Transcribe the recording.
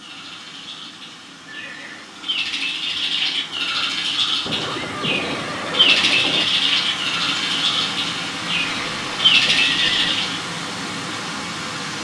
(no speech)